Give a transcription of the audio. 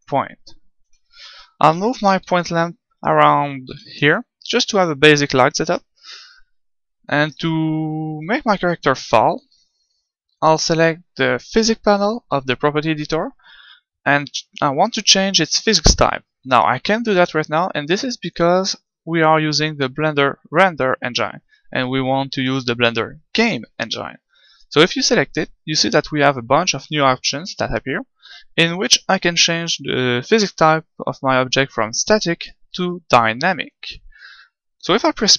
point. I'll move my point lamp around here just to have a basic light setup. And to make my character fall, I'll select the physics panel of the property editor and I want to change its physics type. Now I can't do that right now, and this is because we are using the Blender render engine and we want to use the Blender game engine. So if you select it, you see that we have a bunch of new options that appear in which I can change the physics type of my object from static to dynamic. So if I press